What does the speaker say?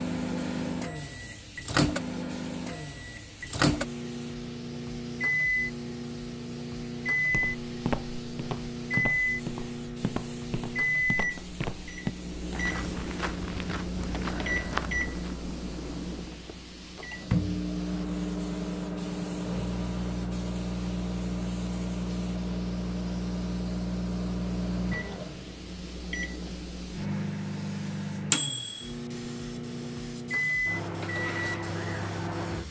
(no speech)